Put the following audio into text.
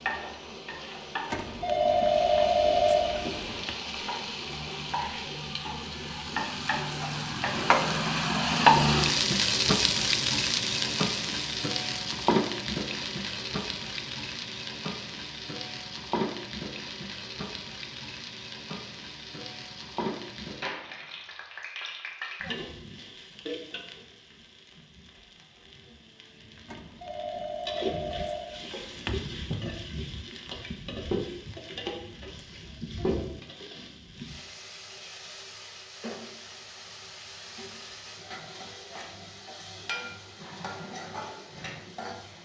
(no speech)